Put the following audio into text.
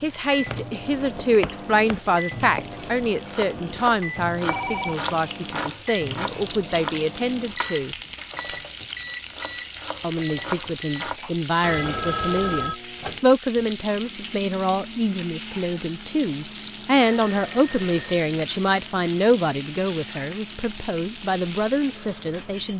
His haste, hitherto explained by the fact only at certain times are his signals likely to be seen, or could they be attended to. Commonly frequented environs were familiar, spoke of them in terms which made her all eagerness to know them too, and on her openly fearing that she might find nobody to go with her, it was proposed by the brother and sister that they should